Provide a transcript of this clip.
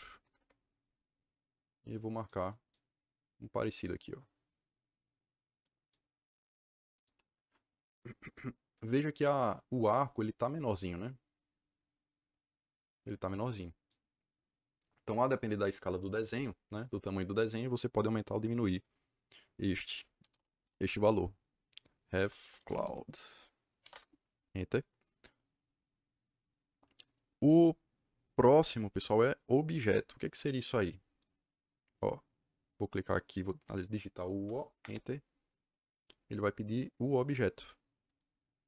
E vou marcar um parecido aqui, ó. Veja que o arco ele tá menorzinho, né? Ele tá menorzinho. Então, a depender da escala do desenho, né, do tamanho do desenho, você pode aumentar ou diminuir este valor. Ref Cloud. Enter. O próximo, pessoal, é objeto. O que seria isso aí? Ó, vou clicar aqui, vou digitar o O, Enter. Ele vai pedir o objeto.